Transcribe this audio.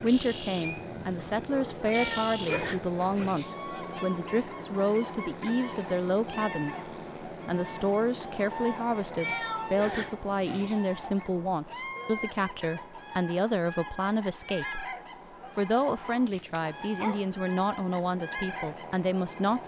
Winter came, and the settlers fared hardly through the long months when the drifts rose to the eaves of their low cabins, and the stores, carefully harvested, failed to supply even their simple wants, one of the capture, and the other of a plan of escape. For though a friendly tribe, these Indians were not Onawandah's people, and they must not